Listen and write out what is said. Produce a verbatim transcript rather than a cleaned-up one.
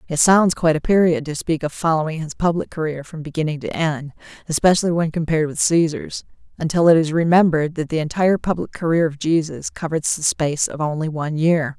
It sounds quite a period to speak of following his public career from beginning to end, especially when compared with Caesar's, until it is remembered that the entire public career of Jesus covered the space of only one year.